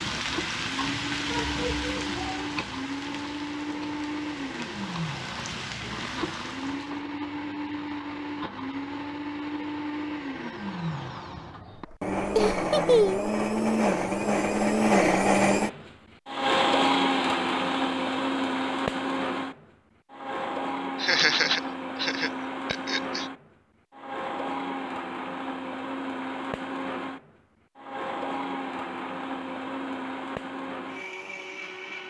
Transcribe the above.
(no speech)